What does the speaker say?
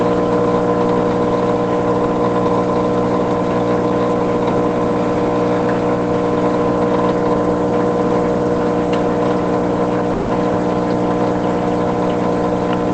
(no speech)